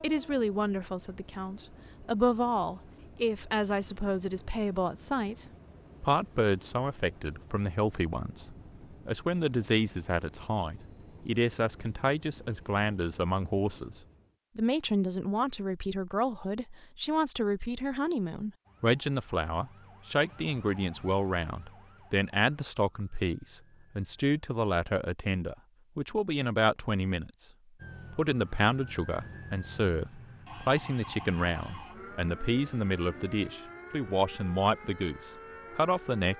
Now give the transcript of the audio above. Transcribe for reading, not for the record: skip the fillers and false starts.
"It is really wonderful," said the Count, "above all, if, as I suppose, it is payable at sight." Part birds so affected from the healthy ones, as when the disease is at its height, it is as contagious as glanders among horses. "The matron doesn't want to repeat her girlhood, she wants to repeat her honeymoon." Wedge in the flour, shake the ingredients well round, then add the stock and peas, and stew till the latter are tender, which will be in about 20 minutes. Put in the pounded sugar and serve, placing the chicken round, and the peas in the middle of the dish. Wash and wipe the goose, cut off the neck